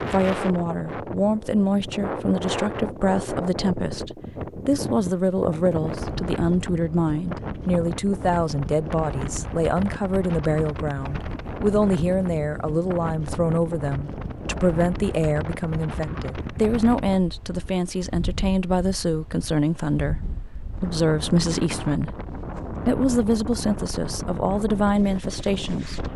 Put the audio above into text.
fire from water, warmth and moisture from the destructive breath of the tempest. This was the riddle of riddles to the untutored mind. Nearly 2,000 dead bodies lay uncovered in the burial ground, with only here and there a little lime thrown over them to prevent the air becoming infected. There is no end to the fancies entertained by the Sioux concerning thunder, observes Mrs. Eastman. It was the visible synthesis of all the divine manifestations